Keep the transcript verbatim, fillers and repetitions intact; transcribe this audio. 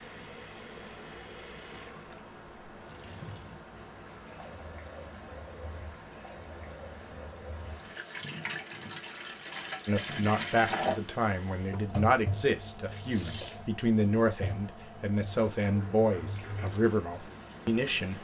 Not back to the time when there did not exist a feud between the North End and the South End boys of Rivermouth. Ammunition